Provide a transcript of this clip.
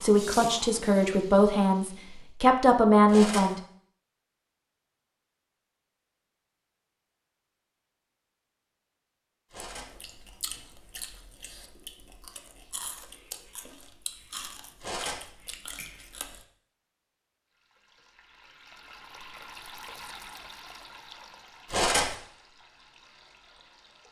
so he clutched his courage with both hands, kept up a manly front,